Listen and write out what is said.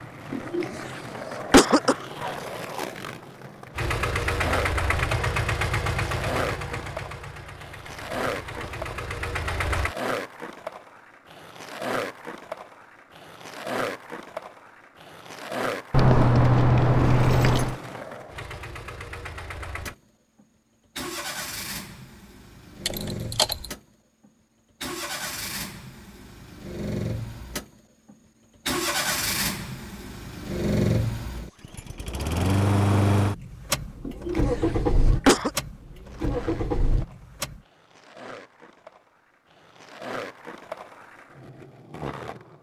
(no speech)